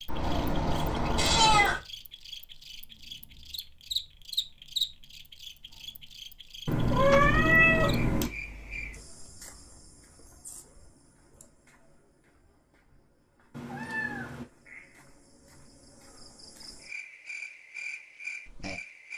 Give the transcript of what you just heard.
(no speech)